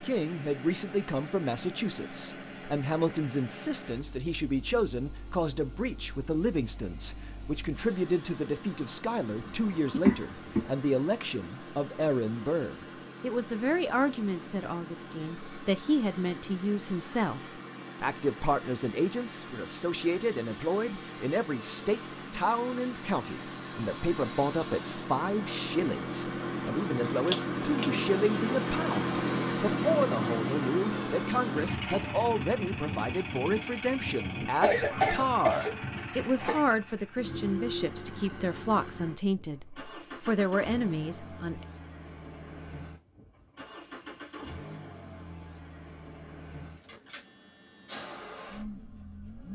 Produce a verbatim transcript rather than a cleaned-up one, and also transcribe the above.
King had recently come from Massachusetts, and Hamilton's insistence that he should be chosen caused a breach with the Livingstons, which contributed to the defeat of Schuyler two years later and the election of Aaron Burr. It was the very argument, said Augustine, that he had meant to use himself. Active partners and agents were associated and employed in every state, town, and county, and the paper bought up at five shillings, and even as low as two shillings in the pound, before the holder knew that Congress had already provided for its redemption at par. It was hard for the Christian bishops to keep their flocks untainted, for there were enemies on